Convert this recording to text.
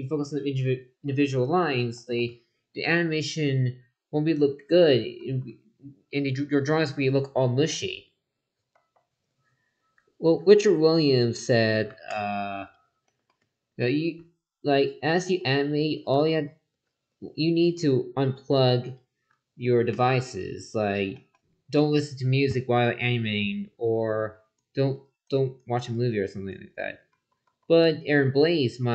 you focus on the individual lines, the animation won't be look good, and your drawings will look all mushy. Well, Richard Williams said, as you animate, you need to unplug your devices. Like, don't listen to music while animating, or don't watch a movie or something like that. But Aaron Blaise,